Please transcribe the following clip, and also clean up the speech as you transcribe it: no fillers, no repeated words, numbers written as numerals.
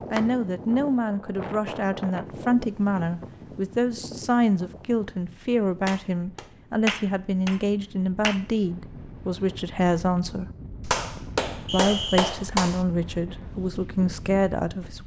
I know that no man could have rushed out in that frantic manner, with those signs of guilt and fear about him, unless he had been engaged in a bad deed," was Richard Hare's answer. Clive placed his hand on Richard, who was looking scared out of his